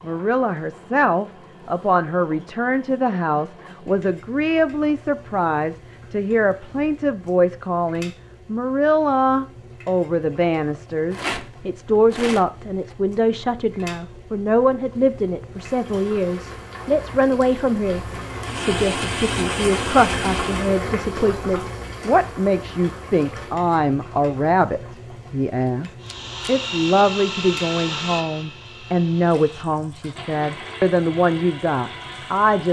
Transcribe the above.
Marilla herself, upon her return to the house, was agreeably surprised to hear a plaintive voice calling, "Marilla," over the banisters. Its doors were locked and its windows shuttered now, for no one had lived in it for several years. "Let's run away from here," suggested Kitty, who was crushed after her disappointment. "What makes you think I'm a rabbit?" he asked. "It's lovely to be going home and know it's home," she said, "better than the one you got. I just